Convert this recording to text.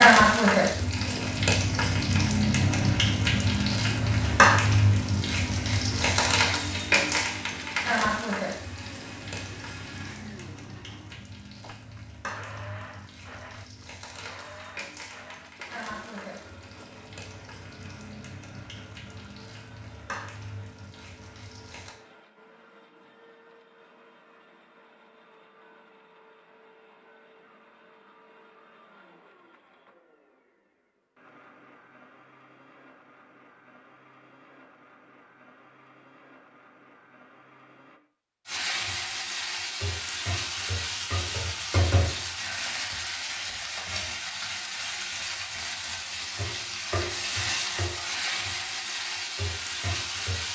Much with it. Much with it. Much with it.